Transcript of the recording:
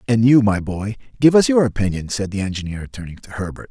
"And you, my boy, give us your opinion," said the engineer, turning to Herbert.